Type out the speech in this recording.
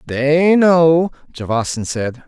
They know, Javasan said.